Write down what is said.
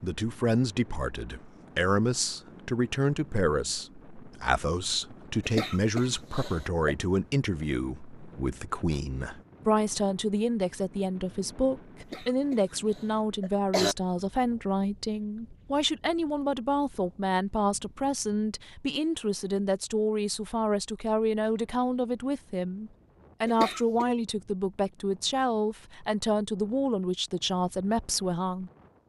The two friends departed, Aramis to return to Paris, Athos to take measures preparatory to an interview with the Queen. Bryce turned to the index at the end of his book, an index written out in various styles of handwriting. Why should anyone but a Barthorpe man, past or present, be interested in that story so far as to carry an old account of it with him? And after a while he took the book back to its shelf and turned to the wall on which the charts and maps were hung.